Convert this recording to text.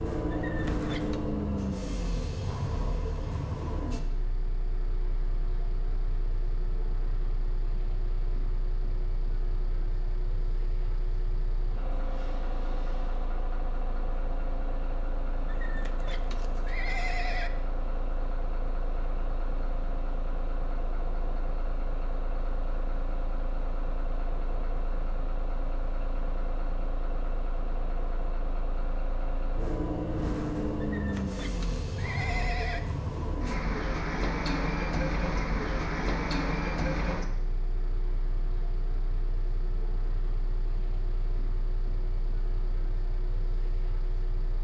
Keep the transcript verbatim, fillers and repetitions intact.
(no speech)